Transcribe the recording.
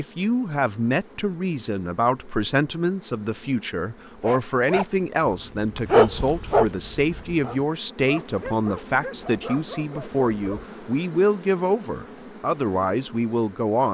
If you have met to reason about presentiments of the future, or for anything else than to consult for the safety of your state upon the facts that you see before you, we will give over. Otherwise we will go on.